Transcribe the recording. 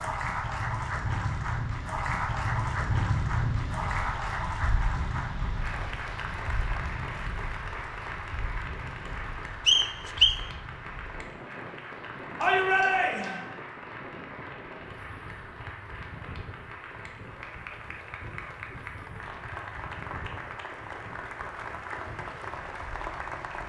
(no speech)